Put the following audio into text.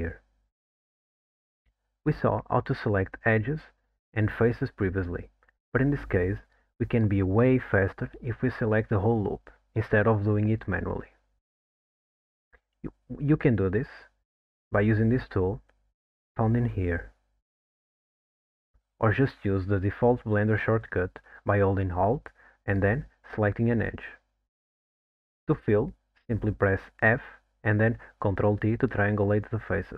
Here. We saw how to select edges and faces previously, but in this case we can be way faster if we select the whole loop instead of doing it manually. You can do this by using this tool found in here, or just use the default Blender shortcut by holding Alt and then selecting an edge. To fill, simply press F and then Ctrl T to triangulate the faces.